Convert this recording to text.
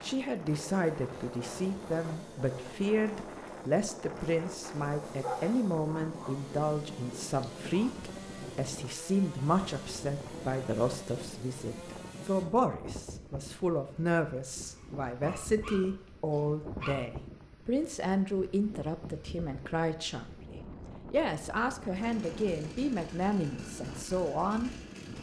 She had decided to deceive them, but feared lest the prince might at any moment indulge in some freak, as he seemed much upset by the Rostovs' visit. So Boris was full of nervous vivacity all day. Prince Andrew interrupted him and cried sharply, "Yes, ask her hand again, be magnanimous, and so on."